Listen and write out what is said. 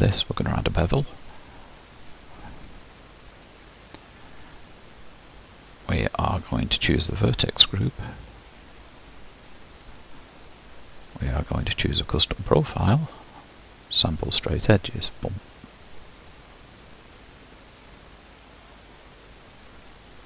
this, we're going to add a bevel. We are going to choose the vertex group. We are going to choose a custom profile, sample straight edges. Boom.